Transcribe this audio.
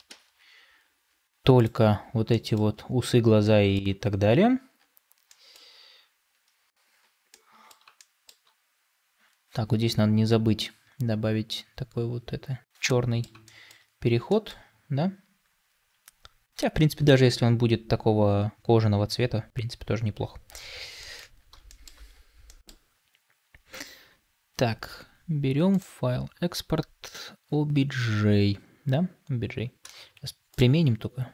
только вот эти вот усы, глаза и так далее. Так, вот здесь надо не забыть добавить такой вот черный переход, да. Хотя, в принципе, даже если он будет такого кожаного цвета, в принципе, тоже неплохо. Так, берем файл экспорт obj, да, obj. Сейчас применим только